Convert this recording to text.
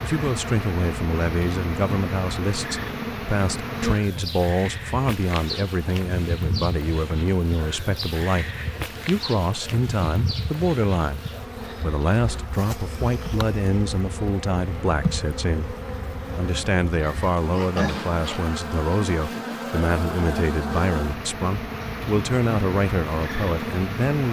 Few will shrink away from levies and government house lists, past trades balls, far beyond everything and everybody you ever knew in your respectable life. You cross, in time, the borderline, where the last drop of white blood ends and the full tide of black sets in. Understand they are far lower than the class whence Derozio, the man who imitated Byron, sprung, will turn out a writer or a poet, and then